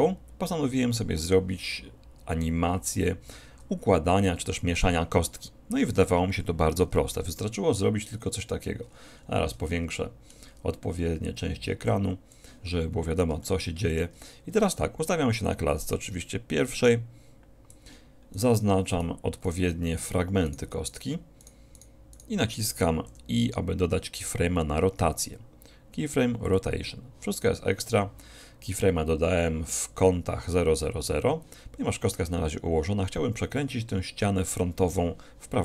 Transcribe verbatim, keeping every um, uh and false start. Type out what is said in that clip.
postanowiłem sobie zrobić animację układania czy też mieszania kostki. No i wydawało mi się to bardzo proste. Wystarczyło zrobić tylko coś takiego. Zaraz powiększę odpowiednie części ekranu, żeby było wiadomo, co się dzieje. I teraz tak, ustawiam się na klatce oczywiście pierwszej. Zaznaczam odpowiednie fragmenty kostki i naciskam I, aby dodać keyframe'a na rotację. Keyframe Rotation. Wszystko jest ekstra. Keyframe'a dodałem w kątach zero zero zero. Ponieważ kostka jest na razie ułożona, chciałbym przekręcić tę ścianę frontową w prawo